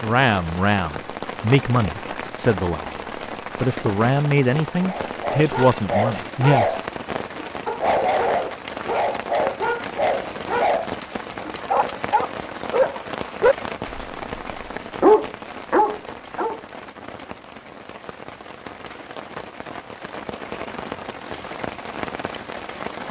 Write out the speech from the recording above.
Ram, make money, said the lad. But if the ram made anything, it wasn't money. Yes.